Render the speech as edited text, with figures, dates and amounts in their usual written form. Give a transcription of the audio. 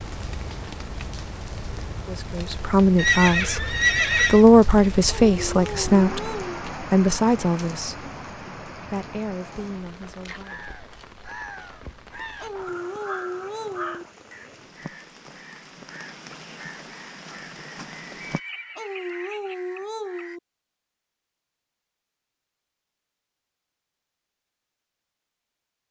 Whiskers, prominent eyes, the lower part of his face like a snout, and besides all this, that air of being on his own level.